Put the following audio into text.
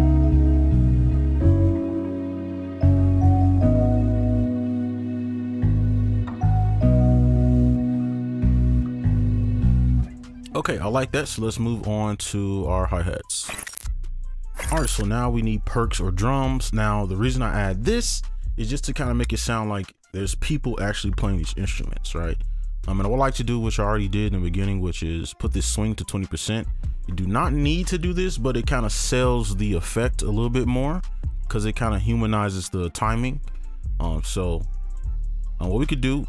Okay, I like that, so let's move on to our hi-hats. Alright, so now we need perks or drums. Now, the reason I add this is just to kind of make it sound like there's people actually playing these instruments, right? And what I like to do, which I already did in the beginning, which is put this swing to 20%. You do not need to do this, but it kind of sells the effect a little bit more because it kind of humanizes the timing. So what we could do